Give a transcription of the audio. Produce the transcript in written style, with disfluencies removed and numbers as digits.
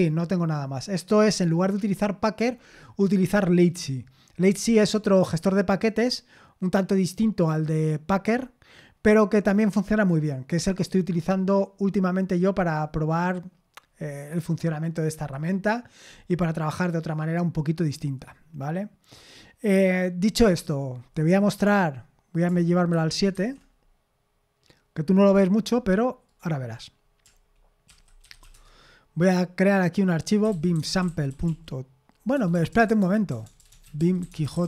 No tengo nada más. Esto es, en lugar de utilizar Packer, utilizar Lazy. Lazy es otro gestor de paquetes, un tanto distinto al de Packer, pero que también funciona muy bien, que es el que estoy utilizando últimamente yo para probar el funcionamiento de esta herramienta y para trabajar de otra manera un poquito distinta, ¿vale? Dicho esto, te voy a mostrar, voy a llevármelo al 7, que tú no lo ves mucho, pero ahora verás. Voy a crear aquí un archivo bimsample. Bueno, espérate un momento. Bim Quijote.